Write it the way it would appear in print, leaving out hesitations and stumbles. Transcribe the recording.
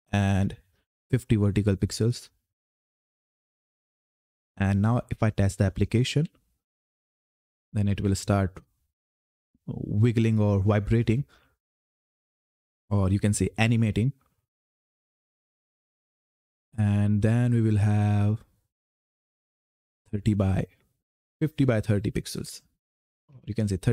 and 50 vertical pixels. And now if I test the application, then it will start wiggling or vibrating, or you can say animating. And then we will have 50 by 30 pixels. You can say 30